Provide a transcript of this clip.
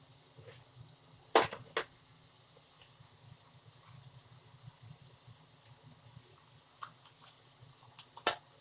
(no speech)